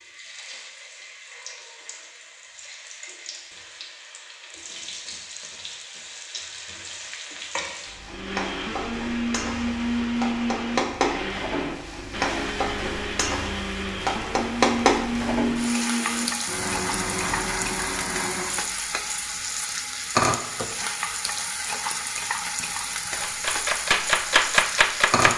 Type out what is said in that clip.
(no speech)